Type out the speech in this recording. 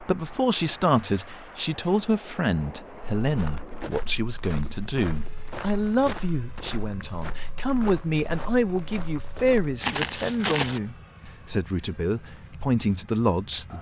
But before she started, she told her friend Helena what she was going to do. "I love you," she went on. "Come with me, and I will give you fairies to attend on you," said Rouletabille, pointing to the lodge